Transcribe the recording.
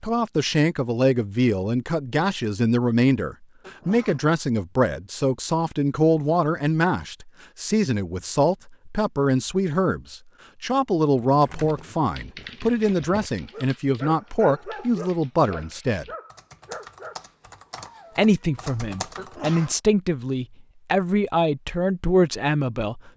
Cut off the shank of a leg of veal and cut gashes in the remainder. Make a dressing of bread, soaked soft in cold water and mashed. Season it with salt, pepper, and sweet herbs. Chop a little raw pork fine. Put it in the dressing, and if you have not pork, use a little butter instead. Anything from him, and instinctively every eye turned towards Amabel